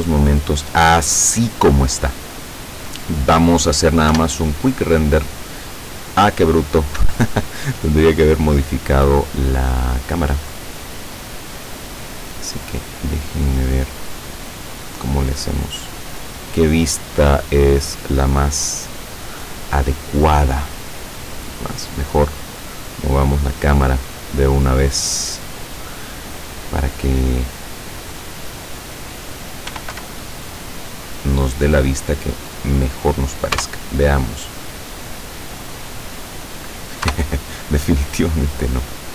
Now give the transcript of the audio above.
momentos así como está. Vamos a hacer nada más un quick render. Ah, qué bruto. Tendría que haber modificado la cámara. Así que déjenme ver cómo le hacemos. ¿Qué vista es la más adecuada? Mejor movamos la cámara de una vez para que nos dé la vista que mejor nos parezca. Veamos. Definitivamente no.